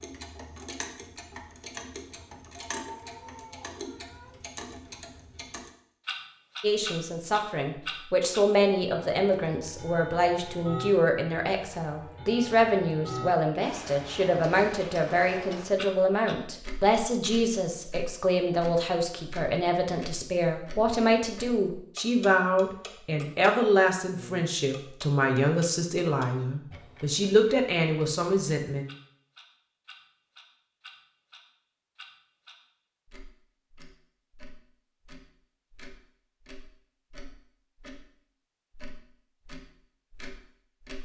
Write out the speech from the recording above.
And suffering, which so many of the immigrants were obliged to endure in their exile. These revenues, well invested, should have amounted to a very considerable amount. "Blessed Jesus," exclaimed the old housekeeper in evident despair, "what am I to do?" She vowed an everlasting friendship to my younger sister Eliza, but she looked at Annie with some resentment.